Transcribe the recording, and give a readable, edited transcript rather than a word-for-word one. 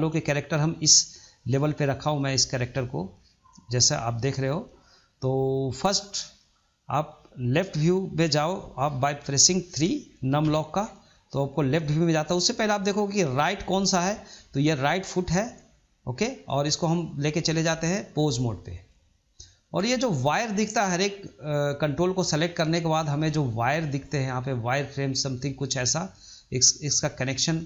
के कैरेक्टर हम इस लेवल पे रखा हूँ मैं इस कैरेक्टर को, जैसा आप देख रहे हो। तो फर्स्ट आप लेफ्ट व्यू में जाओ आप बाय प्रेसिंग 3 नम लॉक का, तो आपको लेफ्ट व्यू में जाता है। उससे पहले आप देखो कि राइट कौन सा है, तो ये राइट फुट है, ओके। और इसको हम लेके चले जाते हैं पोज मोड पे, और ये जो वायर दिखता है हर एक कंट्रोल को सेलेक्ट करने के बाद हमें जो वायर दिखते हैं यहाँ पे वायर फ्रेम समथिंग कुछ ऐसा, इसका कनेक्शन